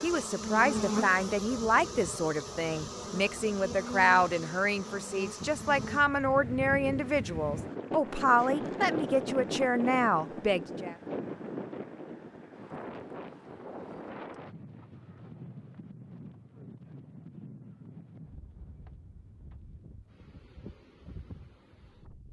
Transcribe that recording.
He was surprised to find that he liked this sort of thing, mixing with the crowd and hurrying for seats just like common, ordinary individuals. "Oh, Polly, let me get you a chair now," begged Jack.